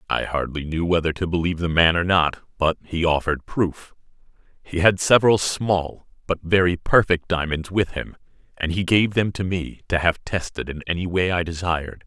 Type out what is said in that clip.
I hardly knew whether to believe the man or not, but he offered proof. He had several small, but very perfect diamonds with him, and he gave them to me to have tested in any way I desired.